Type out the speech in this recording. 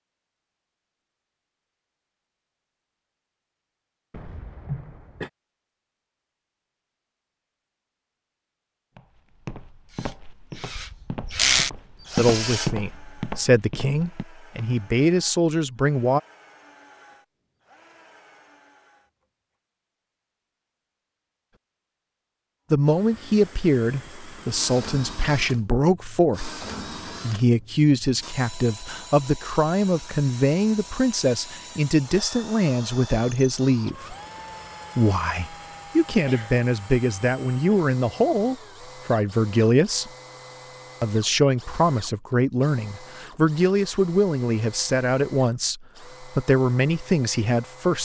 "Settle with me," said the king, and he bade his soldiers bring water. The moment he appeared, the Sultan's passion broke forth, and he accused his captive of the crime of conveying the princess into distant lands without his leave. "Why, you can't have been as big as that when you were in the hole," cried Virgilius. Of this showing promise of great learning, Virgilius would willingly have set out at once, but there were many things he had first